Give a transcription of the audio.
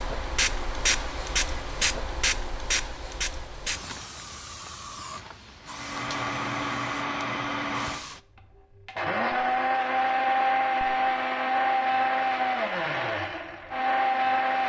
(no speech)